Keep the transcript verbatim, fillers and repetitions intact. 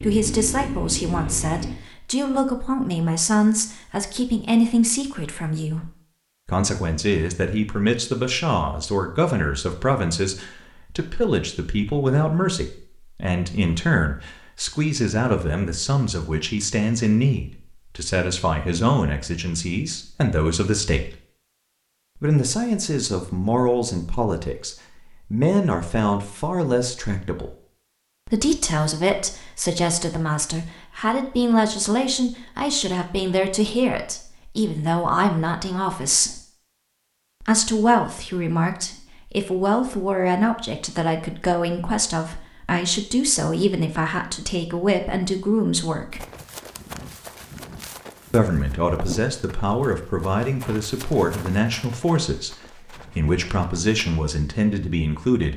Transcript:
To his disciples he once said, "Do you look upon me, my sons, as keeping anything secret from you?" Consequence is that he permits the bashars, or governors of provinces, to pillage the people without mercy, and in turn squeezes out of them the sums of which he stands in need, to satisfy his own exigencies and those of the state. But in the sciences of morals and politics, men are found far less tractable. The details of it, suggested the master. Had it been legislation, I should have been there to hear it, even though I am not in office. As to wealth, he remarked, if wealth were an object that I could go in quest of, I should do so even if I had to take a whip and do groom's work. Government ought to possess the power of providing for the support of the national forces, in which proposition was intended to be included